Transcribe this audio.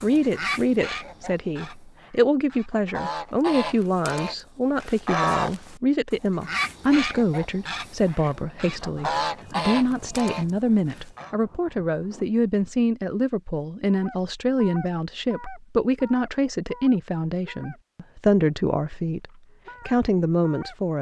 "Read it," said he. "It will give you pleasure. Only a few lines. Will not take you long. Read it to Emma." "I must go, Richard," said Barbara hastily. "I dare not stay another minute. A report arose that you had been seen at Liverpool in an Australian-bound ship, but we could not trace it to any foundation." Thundered to our feet, counting the moments for